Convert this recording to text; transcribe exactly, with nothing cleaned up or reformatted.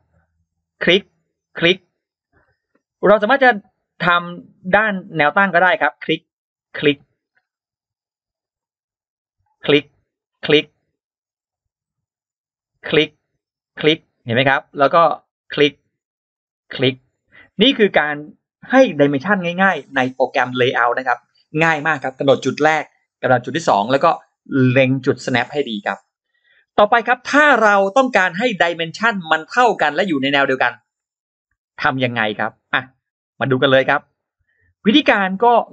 คลิกคลิกเราสามารถจะทำด้านแนวตั้งก็ได้ครับคลิกคลิกคลิกคลิกคลิกคลิกเห็นไหมครับแล้วก็คลิกคลิกนี่คือการให้ dimension ง่ายๆในโปรแกรม layout นะครับง่ายมากครับกำหนดจุดแรกกำหนดจุดที่สองแล้วก็เล็งจุด snap ให้ดีครับต่อไปครับถ้าเราต้องการให้ dimension มันเท่ากันและอยู่ในแนวเดียวกันทำยังไงครับอ่ะมาดูกันเลยครับวิธีการก็